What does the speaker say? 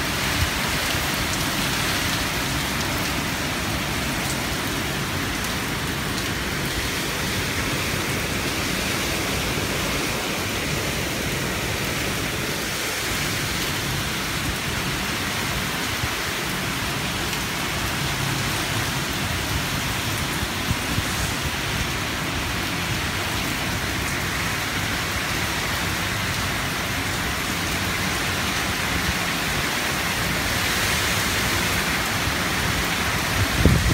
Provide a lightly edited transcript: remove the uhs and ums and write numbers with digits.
(no speech)